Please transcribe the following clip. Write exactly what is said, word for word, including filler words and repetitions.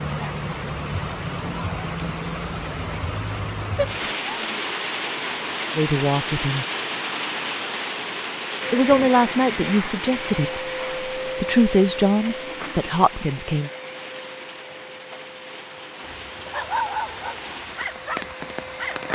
Way to walk with him. It was only last night that you suggested it. The truth is, John, that Hopkins came.